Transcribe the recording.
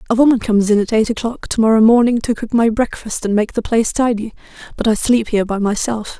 A woman comes in at 8 o'clock tomorrow morning to cook my breakfast and make the place tidy, but I sleep here by myself.